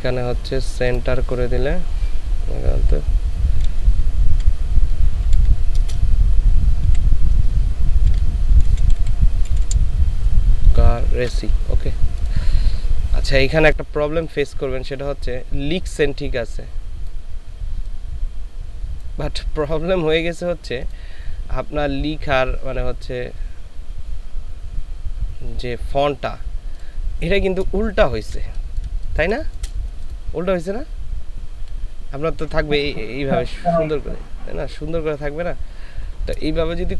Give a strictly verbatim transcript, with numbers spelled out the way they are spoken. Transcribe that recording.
এখানে হচ্ছে সেন্টার করে দিলে এখানে রেসি ওকে আচ্ছা এখানে একটা প্রবলেম ফেস করবেন সেটা হচ্ছে লিকসেন ঠিক আছে বাট প্রবলেম হয়ে গেছে হচ্ছে আপনার লিখার মানে হচ্ছে যে ফন্টটা এটা কিন্তু উল্টা হয়েছে তাই না উল্টা হয়েছে না আপনার তো থাকবে এইভাবে সুন্দর করে তাই না সুন্দর করে থাকবে না তো এইভাবে যদি